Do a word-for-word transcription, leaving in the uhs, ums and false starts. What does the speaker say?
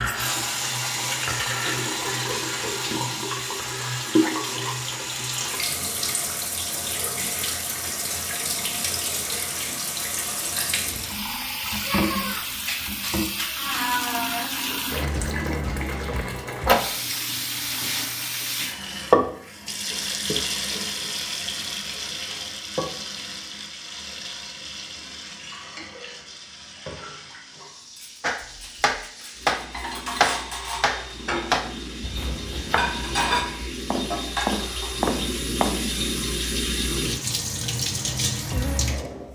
(no speech)